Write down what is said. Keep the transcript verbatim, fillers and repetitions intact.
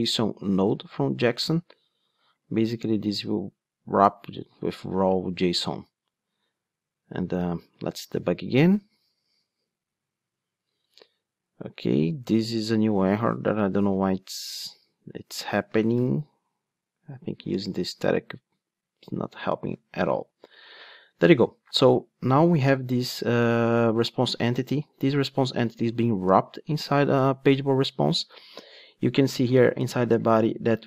node from Jackson. Basically, this will wrap with raw JSON. And uh, let's debug again. Okay, this is a new error that I don't know why it's it's happening. I think using the static is not helping at all. There you go. So now we have this uh, response entity. This response entity is being wrapped inside a pageable response. You can see here inside the body that